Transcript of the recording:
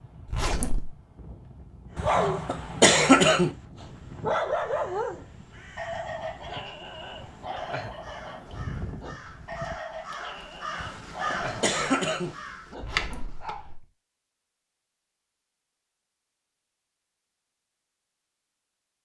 (no speech)